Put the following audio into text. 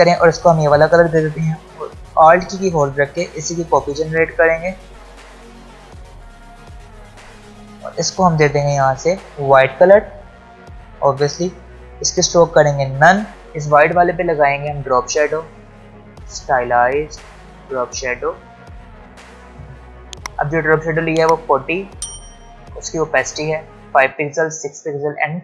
करें और इसको हम ये वाला कलर दे देते हैं। ऑल्ट की होल्ड रख के इसी की कॉपी जनरेट करेंगे और इसको हम दे देंगे यहाँ से वाइट कलर। ऑब्वियसली इसके स्ट्रोक करेंगे नन, इस वाइट वाले पे लगाएंगे हम drop shadow, stylise drop shadow. अब जो ड्रॉप शेडो लिया है वो 40, उसकी ओपेसिटी है 5 पिक्सल, 6 पिक्सल एंड